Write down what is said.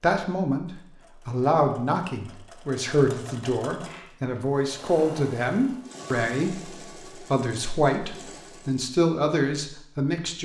That moment, a loud knocking was heard at the door, and a voice called to them, gray, others white, and still others a mixture